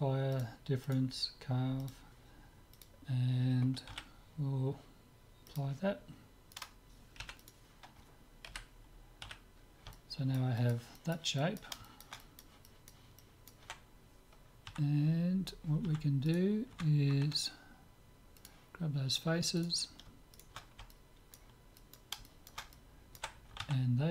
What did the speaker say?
fire difference carve, and we'll apply that. So now I have that shape, and what we can do is grab those faces and